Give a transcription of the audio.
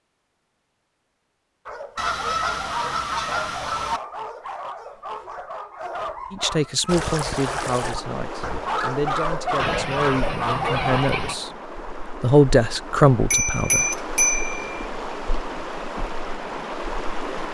Each take a small quantity of the powder tonight, and then join together tomorrow evening and compare notes. The whole desk crumbled to powder.